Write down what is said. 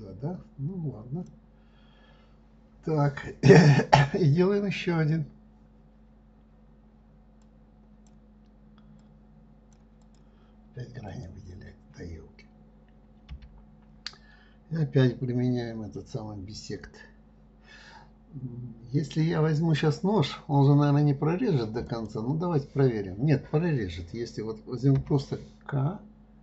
Да? Ну ладно. Так, и делаем еще один. Опять грани выделять, да елки. И опять применяем этот самый бисект. Если я возьму сейчас нож, он же, наверное, не прорежет до конца. Ну, давайте проверим. Нет, прорежет. Если вот возьмем просто К